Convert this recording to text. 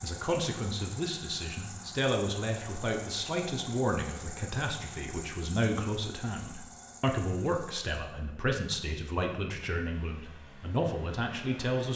As a consequence of this decision, Stella was left without the slightest warning of the catastrophe which was now close at hand. Remarkable work, Stella, in the present state of light literature in England. A novel that actually tells a